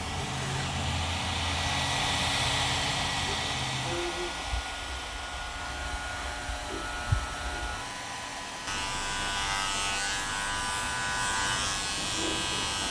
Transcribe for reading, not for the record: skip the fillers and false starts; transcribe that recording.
(no speech)